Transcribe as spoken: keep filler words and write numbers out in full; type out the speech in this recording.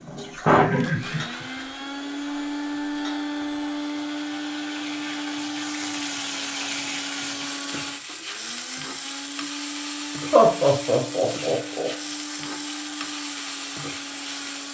(no speech)